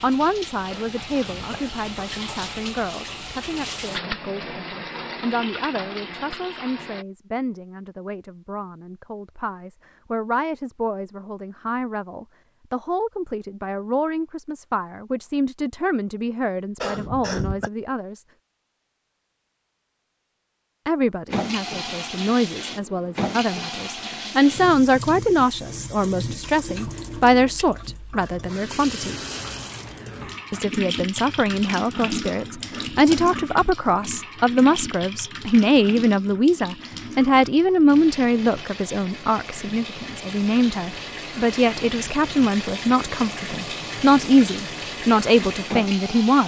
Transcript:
On one side was a table occupied by some saffron girls, cutting up silk and gold paper, and on the other were trestles and trays bending under the weight of brawn and cold pies, where riotous boys were holding high revel, the whole completed by a roaring Christmas fire which seemed determined to be heard in spite of all the noise of the others. Everybody has their taste in noises as well as in other matters, and sounds are quite nauseous, or most distressing, by their sort rather than their quantity. As if he had been suffering in health or spirits, and he talked of Uppercross, of the Musgroves, nay, even of Louisa, and had even a momentary look of his own arch significance as he named her, but yet it was Captain Wentworth not comfortable, not easy, not able to feign that he was